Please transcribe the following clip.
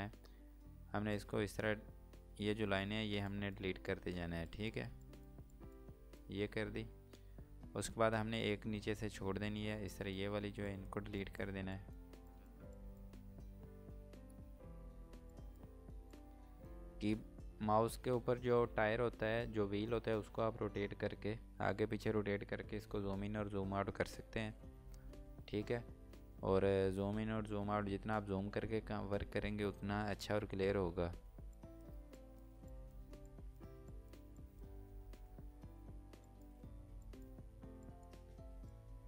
हमने इसको इस तरह, ये जो लाइनें हैं ये हमने डिलीट करते जाना है। ठीक है, ये कर दी। उसके बाद हमने एक नीचे से छोड़ देनी है, इस तरह ये वाली जो है इनको डिलीट कर देना है। कि माउस के ऊपर जो टायर होता है, जो व्हील होता है, उसको आप रोटेट करके, आगे पीछे रोटेट करके इसको जूम इन और जूम आउट कर सकते हैं। ठीक है, और जूम इन और जूम आउट जितना आप जूम करके वर्क करेंगे उतना अच्छा और क्लियर होगा।